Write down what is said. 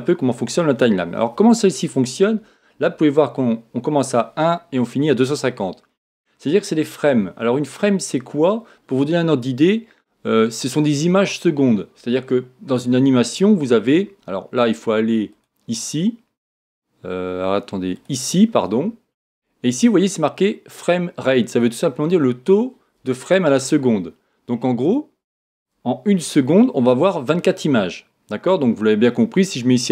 un peu comment fonctionne le timeline. Alors comment celle-ci fonctionne? Là, vous pouvez voir qu'on commence à 1 et on finit à 250. C'est-à-dire que c'est des frames. Alors une frame, c'est quoi? Pour vous donner un ordre d'idée, ce sont des images secondes. C'est-à-dire que dans une animation, vous avez... Alors là, il faut aller ici. Alors attendez, ici, pardon. Et ici, vous voyez, c'est marqué frame rate. Ça veut tout simplement dire le taux de frames à la seconde. Donc en gros, en une seconde, on va voir 24 images. D'accord? Donc vous l'avez bien compris, si je mets ici